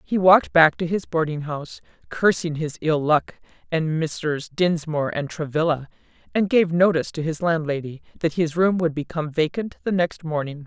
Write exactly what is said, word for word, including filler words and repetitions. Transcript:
He walked back to his boarding house, cursing his ill luck and Misters Dinsmore and Travilla, and gave notice to his landlady that his room would become vacant the next morning.